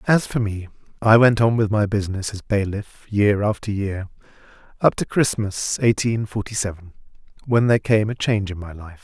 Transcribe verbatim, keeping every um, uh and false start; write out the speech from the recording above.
As for me, I went on with my business as bailiff year after year, up to Christmas eighteen forty-seven, when there came a change in my life.